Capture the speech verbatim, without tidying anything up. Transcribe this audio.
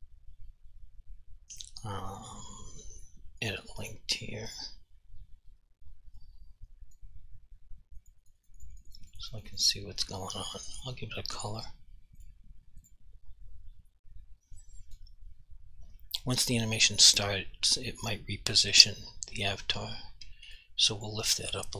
Um, edit linked here. So I can see what's going on. I'll give it a color. Once the animation starts, it might reposition the avatar. So we'll lift that up a